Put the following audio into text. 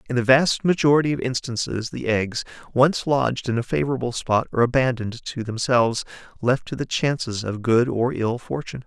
In the vast majority of instances, the eggs, once lodged in a favorable spot, are abandoned to themselves, left to the chances of good or ill fortune.